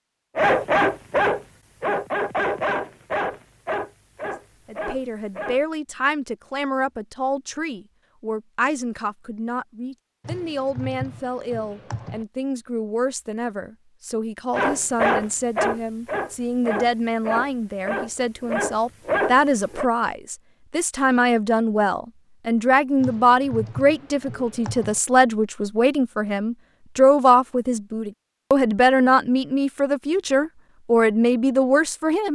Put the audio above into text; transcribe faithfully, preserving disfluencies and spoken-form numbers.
Peter had barely time to clamber up a tall tree where Eisenkopf could not reach. Then the old man fell ill, and things grew worse than ever. So he called his son and said to him, seeing the dead man lying there, he said to himself, "That is a prize. This time I have done well." And dragging the body with great difficulty to the sledge which was waiting for him, drove off with his booty. "Oh, had better not meet me for the future, or it may be the worse for him."